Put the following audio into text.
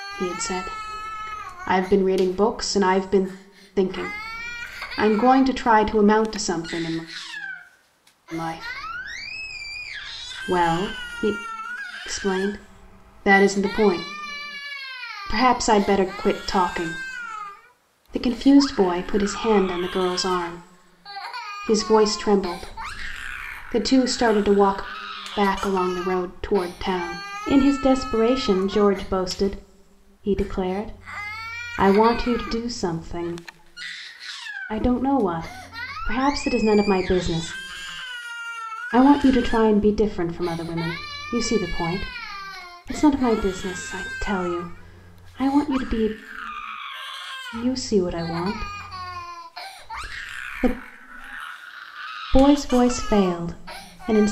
he had said. "I've been reading books and I've been thinking. I'm going to try to amount to something in life." "Well," he explained, "that isn't the point. Perhaps I'd better quit talking." The confused boy put his hand on the girl's arm. His voice trembled. The two started to walk back along the road toward town. "In his desperation, George boasted," he declared, "I want you to do something. I don't know what. Perhaps it is none of my business. I want you to try and be different from other women. You see the point. It's none of my business, I tell you. I want you to be... You see what I want." The boy's voice failed, and